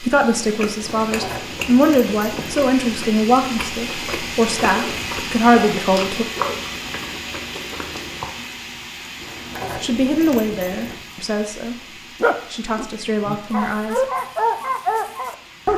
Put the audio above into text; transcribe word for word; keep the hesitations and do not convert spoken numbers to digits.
He thought the stick was his father's, and wondered why so interesting a walking stick, or staff, could hardly be called a tool, should be hidden away there, or says so. She tossed a stray lock from her eyes.